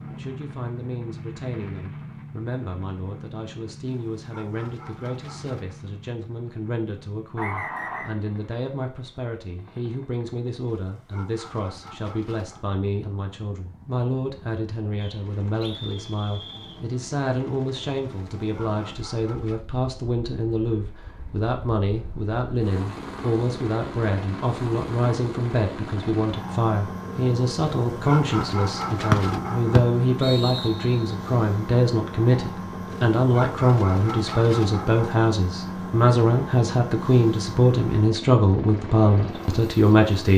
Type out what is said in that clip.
Should you find the means of retaining them, remember, my lord, that I shall esteem you as having rendered the greatest service that a gentleman can render to a queen, and in the day of my prosperity he who brings me this order and this cross shall be blessed by me and my children. My lord, added Henrietta with a melancholy smile, it is sad and almost shameful to be obliged to say that we have passed the winter in the Louvre, without money, without linen, almost without bread, and often not rising from bed because we wanted fire. He is a subtle, conscienceless Italian, who, though he very likely dreams of crime, dares not commit it, and unlike Cromwell, who disposes of both houses, Mazarin has had the Queen to support him in his struggle with the Parliament. To your Majesty,